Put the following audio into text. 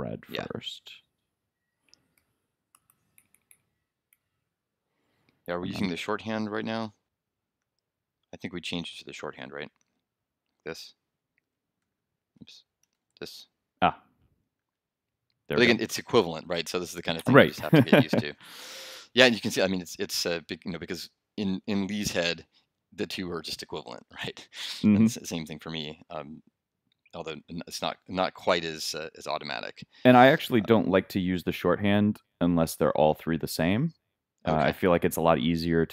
red first. Yeah, are we using the shorthand right now? I think we changed it to the shorthand, right? This. Oops. This. Ah. There but again, it's equivalent, right? So this is the kind of thing you just have to get used to. Yeah, and you can see. I mean, it's big, because in Lee's head, the two are just equivalent, right? Mm-hmm. And it's the same thing for me. Although it's not quite as automatic. And I actually don't like to use the shorthand unless they're all three the same. Okay. I feel like it's a lot easier